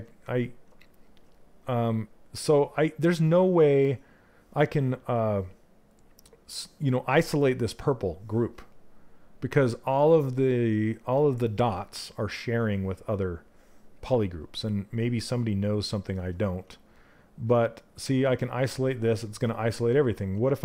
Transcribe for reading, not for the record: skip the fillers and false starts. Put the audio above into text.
there's no way I can, isolate this purple group, because all of the dots are sharing with other polygroups, and maybe somebody knows something I don't. But see, I can isolate this. It's going to isolate everything. What if